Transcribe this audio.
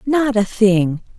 Not a thing.